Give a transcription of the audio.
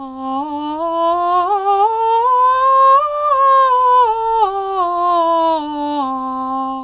(no speech)